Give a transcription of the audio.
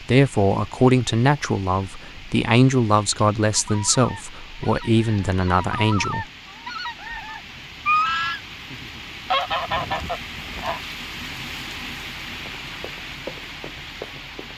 Therefore, according to natural love, the angel loves God less than self, or even than another angel.